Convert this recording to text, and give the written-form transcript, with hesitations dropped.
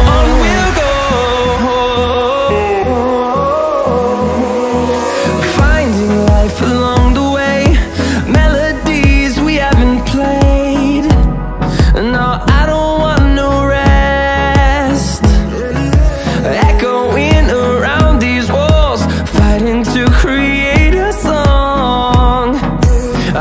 on we'll go. Finding life along the way, melodies we haven't played. No, I don't want no rest. Echoing around these walls, fighting to create a song.